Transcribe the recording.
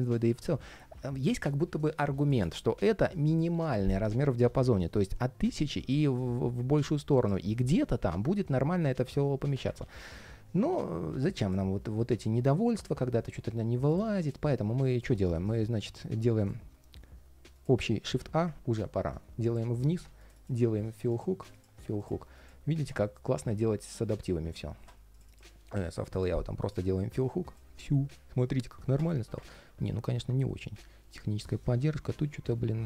да и в целом, есть как будто бы аргумент, что это минимальный размер в диапазоне, то есть от 1000 и в большую сторону, и где-то там будет нормально это все помещаться. Но зачем нам вот эти недовольства, когда-то что-то не вылазит, поэтому мы что делаем? Мы, значит, делаем общий Shift-A, уже пора, делаем вниз, делаем fill hook. Видите, как классно делать с адаптивами все. С автолейаутом просто делаем fill hook. Смотрите, как нормально стало. Не, ну конечно не очень. Техническая поддержка, тут что-то, блин,